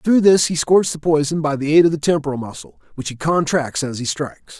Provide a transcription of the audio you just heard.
Through this, he squirts the poison by the aid of the temporal muscle, which he contracts as he strikes.